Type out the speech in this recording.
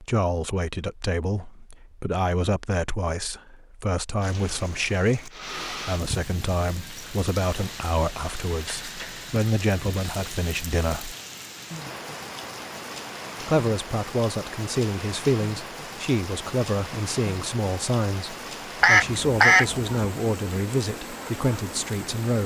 Charles waited at table, but I was up there twice. First time with some sherry, and the second time was about an hour afterwards, when the gentlemen had finished dinner. Clever as Pat was at concealing his feelings, she was cleverer in seeing small signs, and she saw that this was no ordinary visit, frequented streets and roads.